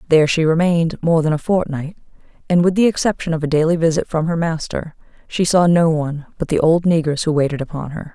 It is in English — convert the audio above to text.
There she remained more than a fortnight, and with the exception of a daily visit from her master, she saw no one but the old negress who waited upon her.